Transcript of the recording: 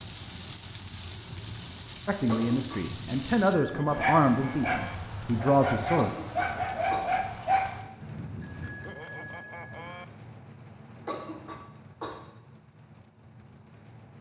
Unsuspectingly in the street, and 10 others come up armed and beaten. He draws his sword.